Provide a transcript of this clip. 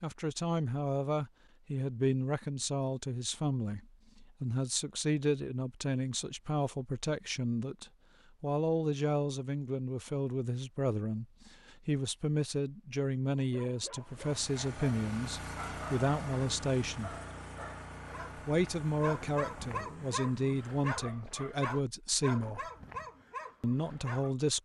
After a time, however, he had been reconciled to his family and had succeeded in obtaining such powerful protection that, while all the jails of England were filled with his brethren, he was permitted during many years to profess his opinions without molestation. Weight of moral character was indeed wanting to Edward Seymour, and not to hold discourse